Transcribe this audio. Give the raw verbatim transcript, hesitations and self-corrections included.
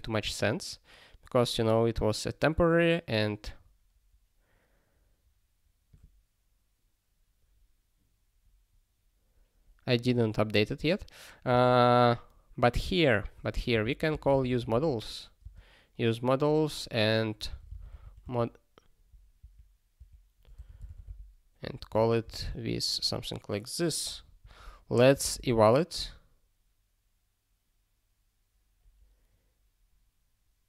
too much sense, because, you know, it was a temporary and I didn't update it yet. Uh, but here, but here we can call use models, use models and mod and call it with something like this. Let's eval it.